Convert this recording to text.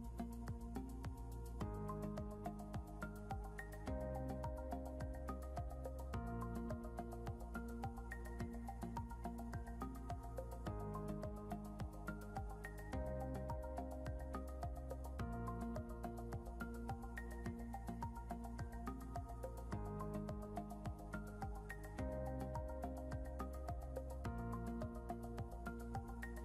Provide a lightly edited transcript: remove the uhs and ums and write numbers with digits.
(no speech)